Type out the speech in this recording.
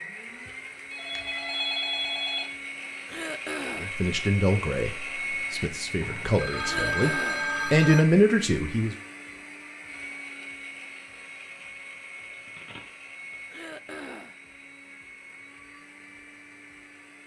Finished in dull gray, Smith's favorite color, incidentally, and in a minute or two he was...